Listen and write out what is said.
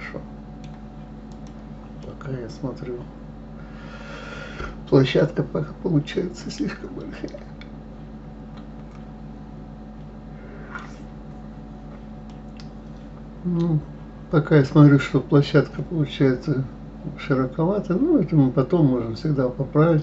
Пока я смотрю, площадка пока получается слишком большая. Ну, пока я смотрю, что площадка получается широковато, ну это мы потом можем всегда поправить.